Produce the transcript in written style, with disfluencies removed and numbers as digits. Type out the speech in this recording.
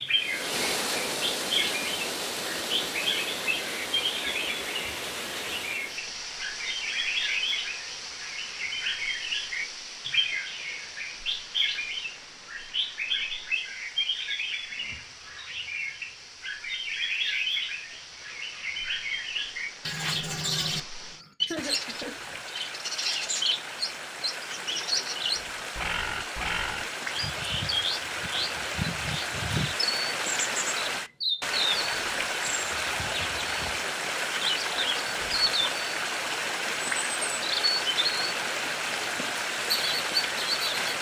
(no speech)